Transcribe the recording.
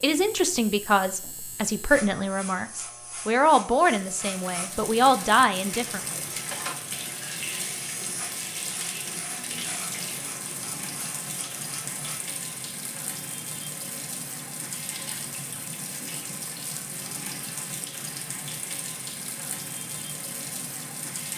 It is interesting because, as he pertinently remarks, we are all born in the same way, but we all die indifferently.